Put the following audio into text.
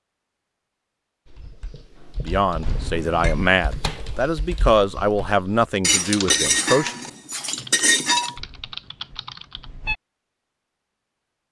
Beyond say that I am mad. That is because I will have nothing to do with him.